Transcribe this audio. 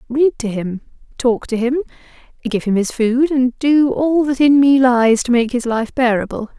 read to him, talk to him, give him his food, and do all that in me lies to make his life bearable.